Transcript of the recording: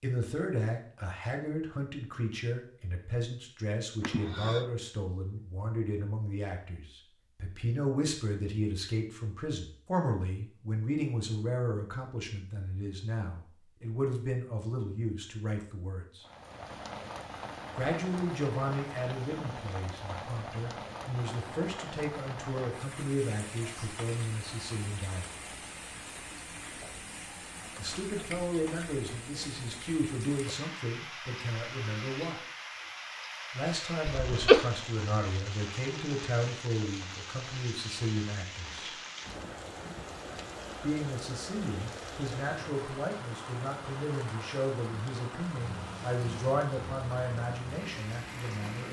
In the third act, a haggard, hunted creature in a peasant's dress which he had borrowed or stolen wandered in among the actors. Peppino whispered that he had escaped from prison. Formerly, when reading was a rarer accomplishment than it is now, it would have been of little use to write the words. Gradually, Giovanni added written plays in the prompter and was the first to take on tour a company of actors performing in the Sicilian dialect. The stupid fellow remembers that this is his cue for doing something, but cannot remember what. Last time I was across to Renaria, there came to the town for a week a company of Sicilian actors. Being a Sicilian, his natural politeness did not permit him to show that in his opinion I was drawing upon my imagination after the manner